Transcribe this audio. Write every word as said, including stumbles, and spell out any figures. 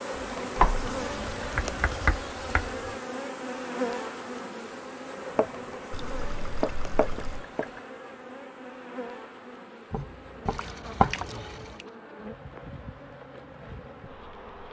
(no speech)